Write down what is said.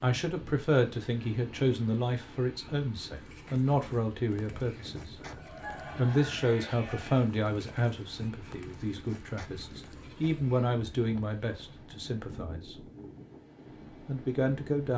I should have preferred to think he had chosen the life for its own sake, and not for ulterior purposes. And this shows how profoundly I was out of sympathy with these good Trappists, even when I was doing my best to sympathise, and began to go down